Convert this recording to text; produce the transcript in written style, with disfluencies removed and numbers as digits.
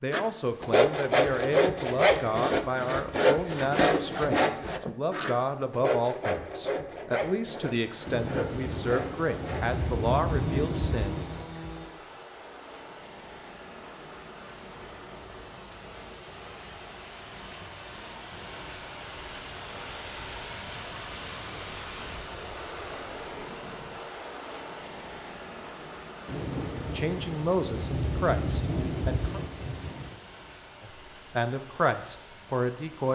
They also claim that we are able to love God by our own natural strength, to love God above all things, at least to the extent that we deserve grace, as the law reveals sin. Changing Moses into Christ, and of Christ for a decoy